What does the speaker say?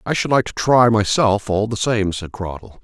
"I should like to try myself, all the same," said Cradle.